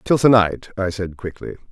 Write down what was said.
"Till tonight," I said quickly.